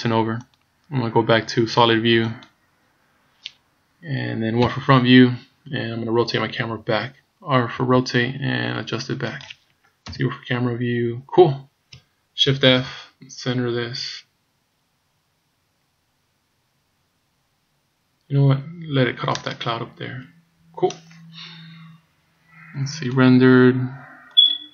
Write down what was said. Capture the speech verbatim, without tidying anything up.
and over. I'm going to go back to solid view, and then one for front view, and I'm going to rotate my camera back, or for rotate and adjust it back. Zero for camera view. Cool. Shift F, center this. You know what? Let it cut off that cloud up there. Cool. Let's see, rendered.